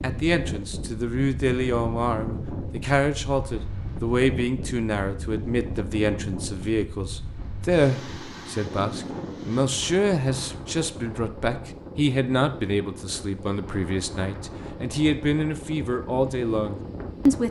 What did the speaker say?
At the entrance to the Rue de Lyon-Arme, the carriage halted, the way being too narrow to admit of the entrance of vehicles. "There," said Basque. "Monsieur has just been brought back." He had not been able to sleep on the previous night, and he had been in a fever all day long.